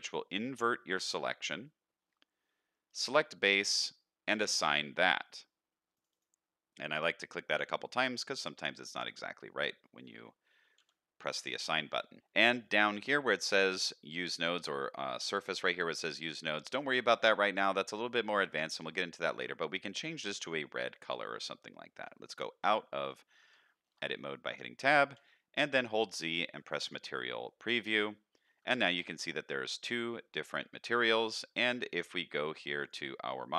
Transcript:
which will invert your selection, select base, and assign that. And I like to click that a couple times because sometimes it's not exactly right when you press the assign button. And down here where it says use nodes, or surface right here where it says use nodes, don't worry about that right now. That's a little bit more advanced and we'll get into that later, but we can change this to a red color or something like that. Let's go out of edit mode by hitting tab and then hold Z and press material preview. And now you can see that there's two different materials. And if we go here to our